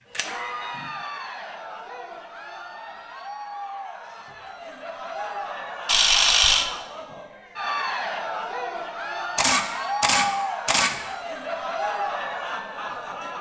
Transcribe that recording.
(no speech)